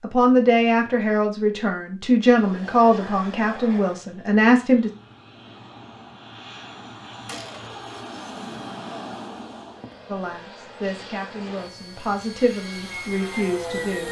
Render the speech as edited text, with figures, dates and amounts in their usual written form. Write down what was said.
Upon the day after Harold's return, 2 gentlemen called upon Captain Wilson and asked him to alas, this Captain Wilson positively refused to do.